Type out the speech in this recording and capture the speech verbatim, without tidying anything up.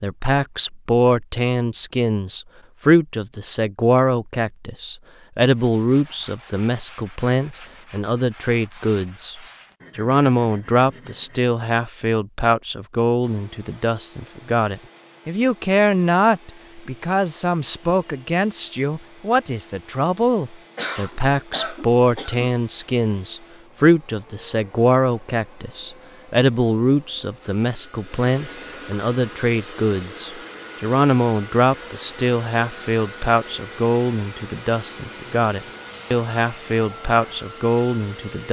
Their packs bore tanned skins, fruit of the saguaro cactus, edible roots of the mescal plant, and other trade goods. Geronimo dropped the still half-filled pouch of gold into the dust and forgot it. "If you care not, because some spoke against you, what is the trouble?" Their packs bore tanned skins, fruit of the saguaro cactus, edible roots of the mescal plant, and other trade goods. Geronimo dropped the still half-filled pouch of gold into the dust and forgot it. Still half-filled pouch of gold into the dust.